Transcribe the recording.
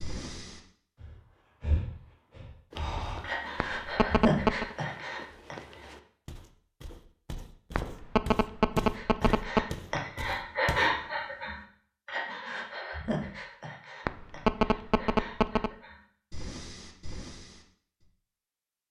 (no speech)